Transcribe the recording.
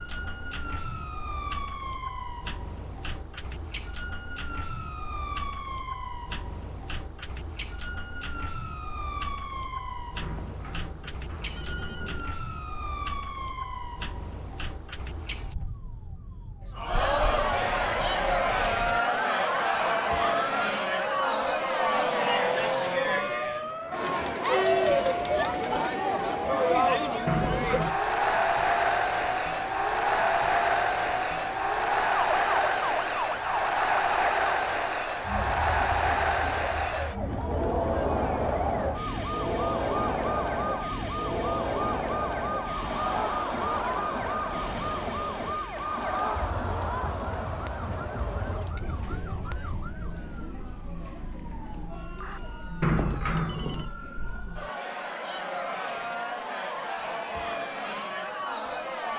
(no speech)